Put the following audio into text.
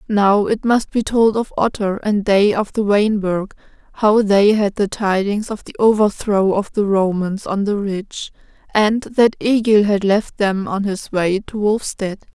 Now it must be told of Otter and they of the Wainburg, how they had the tidings of the overthrow of the Romans on the ridge, and that Egil had left them on his way to Wulfstead.